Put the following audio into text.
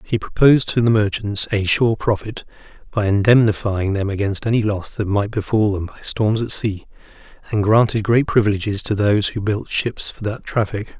He proposed to the merchants a sure profit by indemnifying them against any loss that might befall them by storms at sea, and granted great privileges to those who built ships for that traffic.